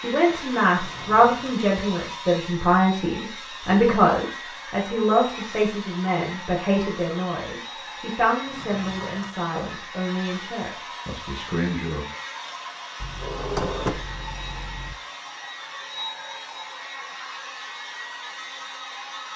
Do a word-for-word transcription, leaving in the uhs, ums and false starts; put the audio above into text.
He went to mass rather from gentleness than from piety, and because, as he loved the faces of men, but hated their noise, he found them assembled and silent only in church. That's the stranger.